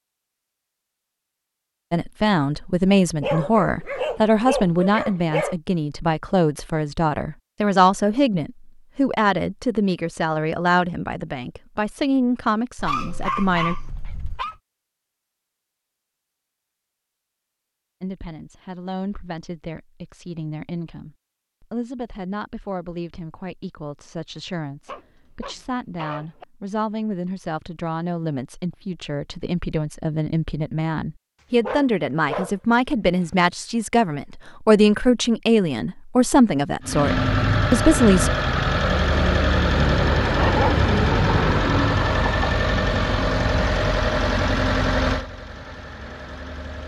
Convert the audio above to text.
Bennett found, with amazement and horror, that her husband would not advance a guinea to buy clothes for his daughter. There was also Hignett, who added to the meager salary allowed him by the bank by singing comic songs at the minor. Independence had alone prevented their exceeding their income. Elizabeth had not before believed him quite equal to such assurance, but she sat down, resolving within herself to draw no limits in future to the impudence of an impudent man. He had thundered at Mike as if Mike had been His Majesty's government, or the encroaching alien, or something of that sort. His busily